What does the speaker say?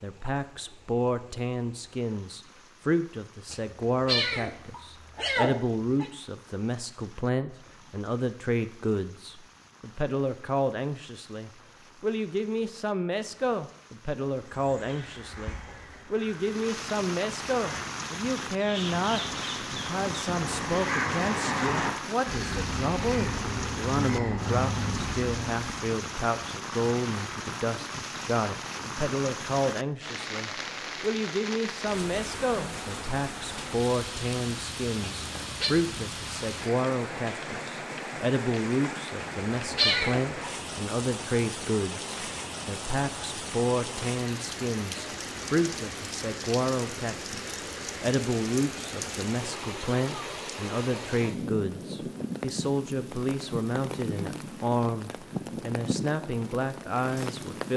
Their packs bore tanned skins, fruit of the saguaro cactus, edible roots of the mescal plant, and other trade goods. The peddler called anxiously, "Will you give me some mescal?" The peddler called anxiously, "Will you give me some mescal?" "If you care not, because some spoke against you, what is the trouble?" Geronimo dropped the still half-filled pouch of gold into the dust and got it. The peddler called anxiously, "Will you give me some mescal?" The packs bore tanned skins, fruit of the saguaro cactus, edible roots of the mescal plant, and other trade goods. Their packs bore tanned skins, fruit of the saguaro cactus, edible roots of the mescal plant, and other trade goods. These soldier police were mounted and armed, and their snapping black eyes were filled